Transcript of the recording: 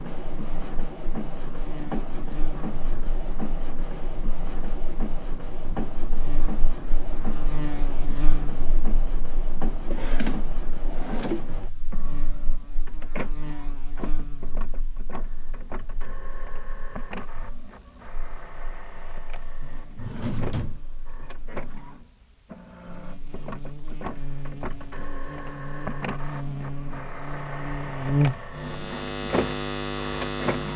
(no speech)